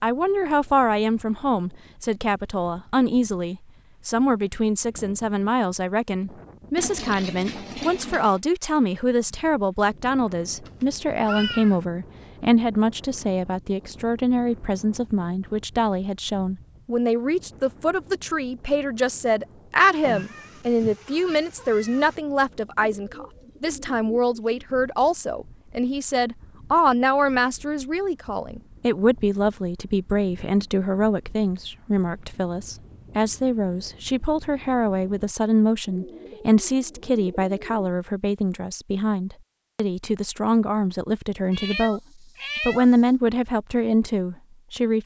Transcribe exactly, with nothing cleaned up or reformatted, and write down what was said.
"I wonder how far I am from home," said Capitola, uneasily. "Somewhere between six and seven miles, I reckon." "Missus Condiment, once for all do tell me who this terrible Black Donald is." Mister Allen came over, and had much to say about the extraordinary presence of mind which Dolly had shown. "When they reached the foot of the tree, Peter just said, 'At him!' and in a few minutes there was nothing left of Eisenkopf. This time World's Weight heard also, and he said, 'Ah, now our master is really calling.'" "It would be lovely to be brave and do heroic things," remarked Phyllis. As they rose, she pulled her hair away with a sudden motion, and seized Kitty by the collar of her bathing dress behind. Kitty to the strong arms that lifted her into the boat. But when the men would have helped her in too, she refused.